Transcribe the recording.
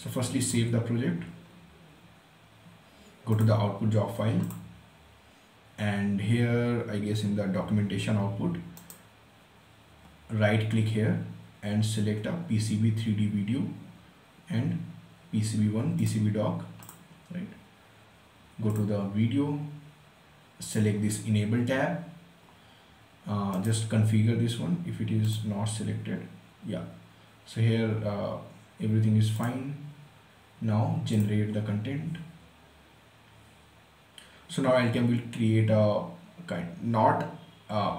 So firstly save the project, go to the output job file, and here I guess in the documentation output, right click here and select a PCB 3D video and PCB1 PCB doc, right? Go to the video, select this enable tab, just configure this one if it is not selected. Yeah, so here everything is fine. Now generate the content. So now Altium will create a kind, not